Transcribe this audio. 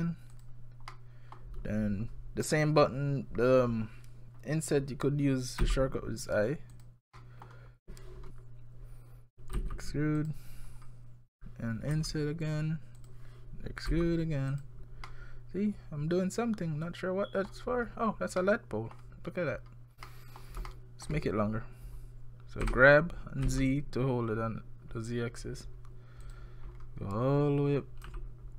Then the same button, instead you could use the shortcut is I. Extrude and insert again, extrude again. See, I'm doing something, not sure what that's for. Oh, that's a light pole. Look at that. Let's make it longer. So grab and Z to hold it on the Z axis. Go all the way up